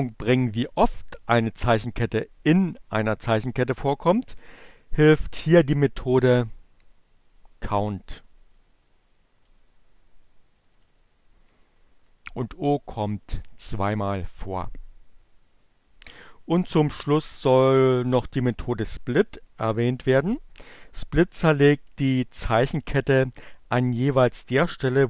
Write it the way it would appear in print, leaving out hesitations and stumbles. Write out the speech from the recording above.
bringen, wie oft eine Zeichenkette in einer Zeichenkette vorkommt, hilft hier die Methode Count. Und O kommt zweimal vor. Und zum Schluss soll noch die Methode Split erwähnt werden. Split zerlegt die Zeichenkette an jeweils der Stelle,